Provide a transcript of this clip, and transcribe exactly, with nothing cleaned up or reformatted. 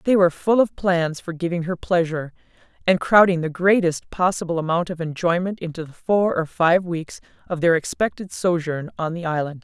They were full of plans for giving her pleasure, and crowding the greatest possible amount of enjoyment into the four or five weeks of their expected sojourn on the island.